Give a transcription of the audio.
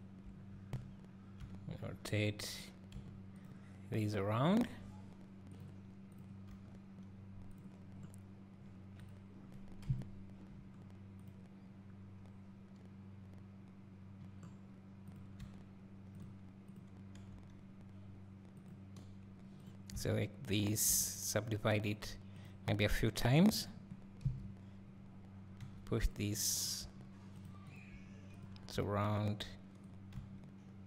Rotate these around. Select these, subdivide it maybe a few times. Push these around.